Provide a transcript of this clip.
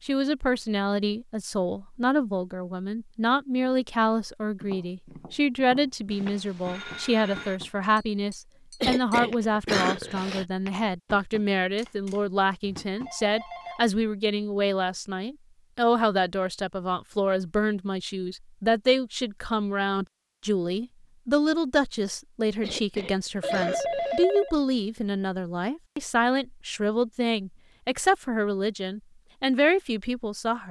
She was a personality, a soul, not a vulgar woman, not merely callous or greedy. She dreaded to be miserable. She had a thirst for happiness, and the heart was after all stronger than the head. Dr. Meredith and Lord Lackington said, as we were getting away last night, "Oh, how that doorstep of Aunt Flora's burned my shoes, that they should come round." Julie, the little Duchess, laid her cheek against her friend's. "Do you believe in another life?" A silent, shriveled thing, except for her religion, and very few people saw her.